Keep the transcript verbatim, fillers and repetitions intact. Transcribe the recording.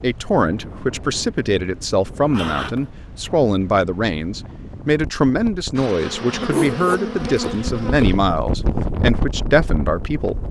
A torrent, which precipitated itself from the mountain, swollen by the rains, made a tremendous noise which could be heard at the distance of many miles, and which deafened our people.